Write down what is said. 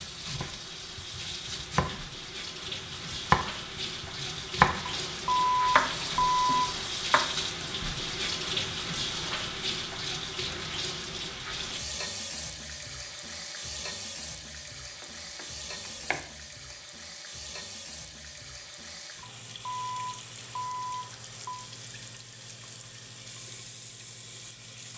(no speech)